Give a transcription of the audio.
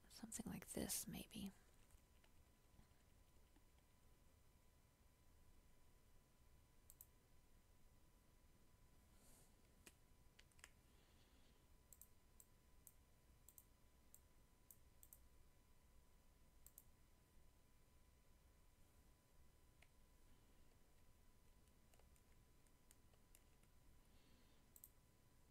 Something like this, maybe.